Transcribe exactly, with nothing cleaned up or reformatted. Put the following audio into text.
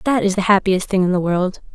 That is the happiest thing in the world.